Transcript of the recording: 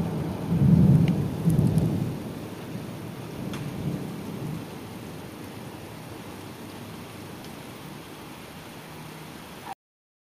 (no speech)